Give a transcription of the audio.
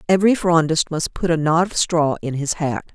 Every Frondist must put a knot of straw in his hat.